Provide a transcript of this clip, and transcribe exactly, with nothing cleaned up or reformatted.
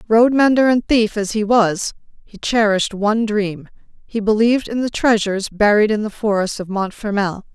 Road-mender and thief as he was, he cherished one dream. He believed in the treasures buried in the forests of Montfermeil.